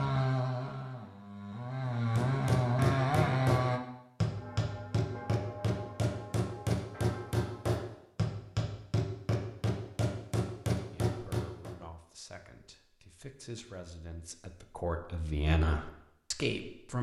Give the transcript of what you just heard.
Rudolf II to fix his residence at the court of Vienna. Escape from